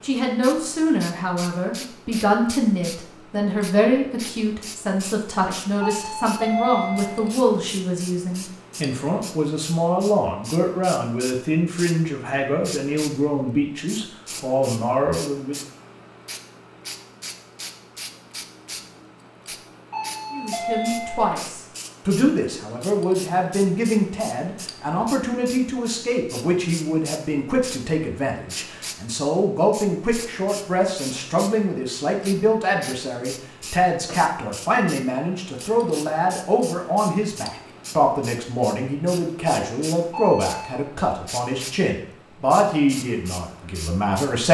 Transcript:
She had no sooner, however, begun to knit than her very acute sense of touch noticed something wrong with the wool she was using. In front was a small lawn, girt round with a thin fringe of haggard and ill-grown beeches, all gnarled with used him twice. To do this, however, would have been giving Tad an opportunity to escape, of which he would have been quick to take advantage. And so, gulping quick, short breaths and struggling with his slightly built adversary, Tad's captor finally managed to throw the lad over on his back. About the next morning, he noted casually that Grobak had a cut upon his chin, but he did not give the matter a second